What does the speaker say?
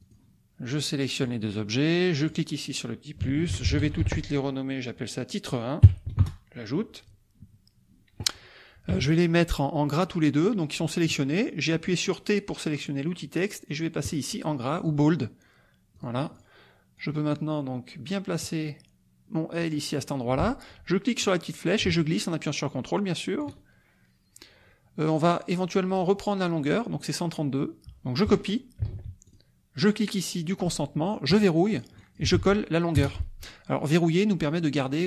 Je sélectionne les deux objets, je clique ici sur le petit plus, je vais tout de suite les renommer, j'appelle ça titre 1, j'ajoute. Je vais les mettre en gras tous les deux, donc ils sont sélectionnés. J'ai appuyé sur T pour sélectionner l'outil texte et je vais passer ici en gras ou bold. Voilà. Je peux maintenant donc bien placer mon L ici à cet endroit-là. Je clique sur la petite flèche et je glisse en appuyant sur CTRL bien sûr. On va éventuellement reprendre la longueur, donc c'est 132. Donc je copie, je clique ici du consentement, je verrouille et je colle la longueur. Alors verrouiller nous permet de garder